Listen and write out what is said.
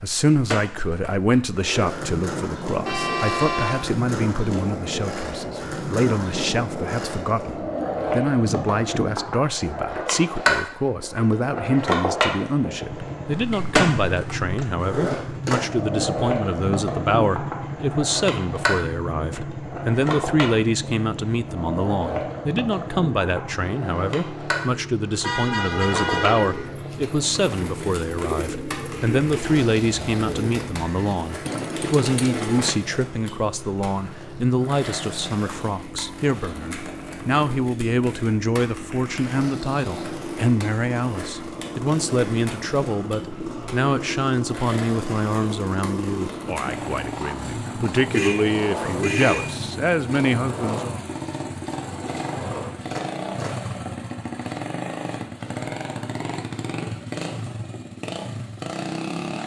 As soon as I could, I went to the shop to look for the cross. I thought perhaps it might have been put in one of the showcases, laid on the shelf, perhaps forgotten. Then I was obliged to ask Darcy about it, secretly of course, and without hinting as to the ownership. They did not come by that train, however, much to the disappointment of those at the Bower. It was 7 before they arrived, and then the 3 ladies came out to meet them on the lawn. They did not come by that train, however, much to the disappointment of those at the Bower. It was 7 before they arrived, and then the 3 ladies came out to meet them on the lawn. It was indeed Lucy tripping across the lawn in the lightest of summer frocks. Here, Bernard. Now he will be able to enjoy the fortune and the title, and marry Alice. It once led me into trouble, but now it shines upon me with my arms around you. Oh, I quite agree with you, particularly if he were jealous, as many husbands are.